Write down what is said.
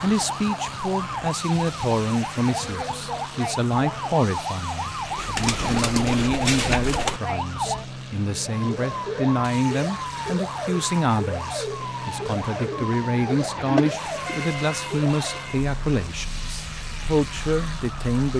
and his speech poured as in a torrent from his lips. It's alike horrifying, admission of many and varied crimes, in the same breath denying them and accusing others. His contradictory ravings garnished with the blasphemous ejaculations. Culture detained the